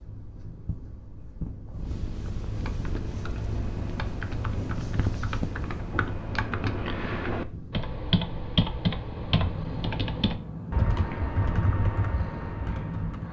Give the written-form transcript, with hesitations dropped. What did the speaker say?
(no speech)